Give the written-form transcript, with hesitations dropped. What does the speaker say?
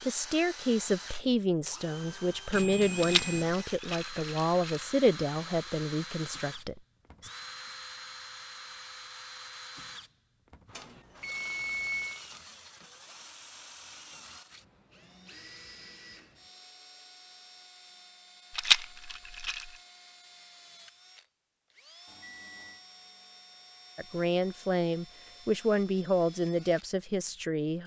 The staircase of paving stones which permitted one to mount it like the wall of a citadel had been reconstructed. A grand flame, which one beholds in the depths of history,